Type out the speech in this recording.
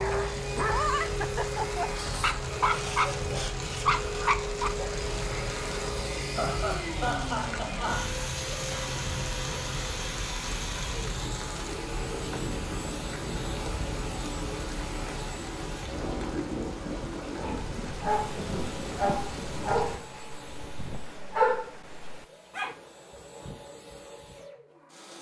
(no speech)